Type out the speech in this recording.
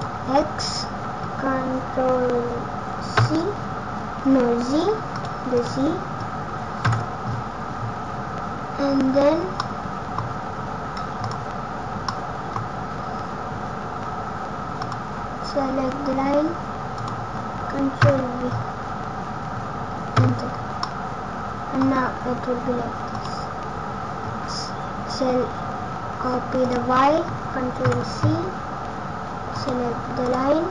X, Control C, no Z, the Z, and then select the line, Control V, enter, and now it will be like this. Copy the Y, Control C, select the line,